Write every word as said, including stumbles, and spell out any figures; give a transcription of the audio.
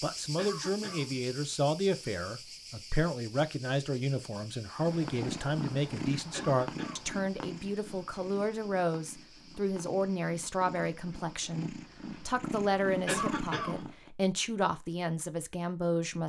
But some other German aviators saw the affair, apparently recognized our uniforms, and hardly gave us time to make a decent start. Turned a beautiful couleur de rose through his ordinary strawberry complexion, tucked the letter in his hip pocket, and chewed off the ends of his gamboge mustache.